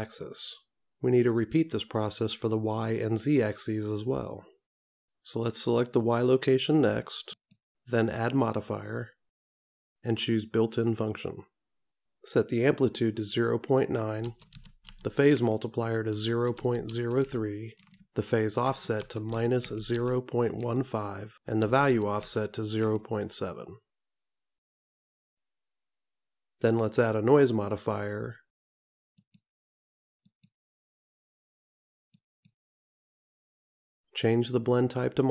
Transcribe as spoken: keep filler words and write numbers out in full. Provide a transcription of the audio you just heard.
axis. We need to repeat this process for the y and z axes as well. So let's select the y location next, then add modifier, and choose built-in function. Set the amplitude to zero point nine, the phase multiplier to zero point zero three, the phase offset to minus zero point one five, and the value offset to zero point seven. Then let's add a noise modifier, change the blend type to